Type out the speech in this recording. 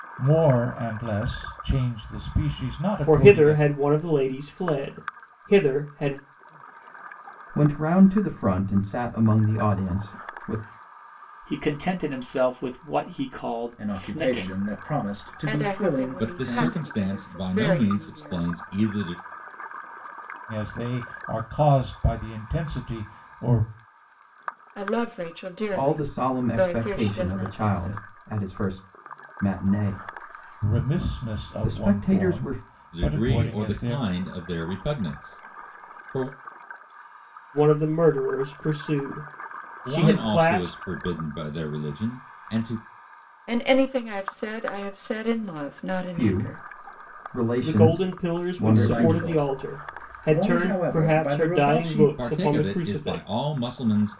More and less change the species not for hither had one of the ladies fled. Hither had went round to the front and sat among the audience. He contented himself with what he called an occupation that promised to be thrilling. But this circumstance by no means explains either as they are caused by the intensity or I love Rachel dearly. All the solemn expectation of a child at his first matinee. Remissness of the spectators were the degree or the kind of their repugnance. One of the murderers pursued. She had also is forbidden by their religion, and anything I have said in love, not in anger. The golden pillars which supported the altar had turned perhaps her dying looks upon the crucifix. By all Mussulmans